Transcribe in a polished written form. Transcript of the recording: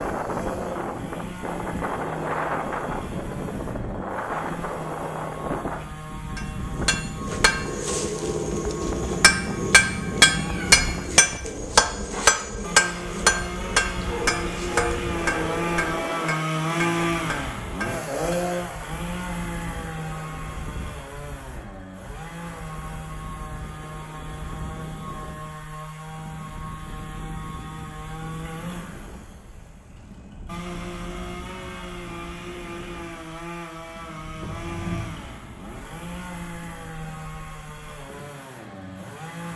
(no speech)